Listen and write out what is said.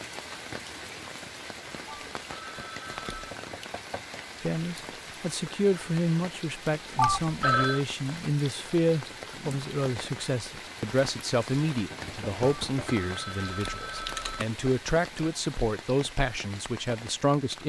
Pianist had secured for him much respect and some adulation in the sphere of his early successes. Address itself immediately to the hopes and fears of individuals, and to attract to its support those passions which have the strongest